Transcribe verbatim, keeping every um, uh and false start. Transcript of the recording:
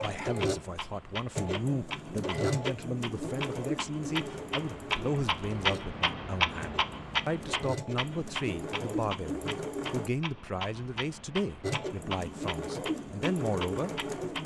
By heavens, if I thought one of you knew that the young gentleman was a friend of His Excellency, I would blow his brains out with my own hand. Tried to stop number three, the barbarian, who gained the prize in the race today, replied Franz. And then, moreover,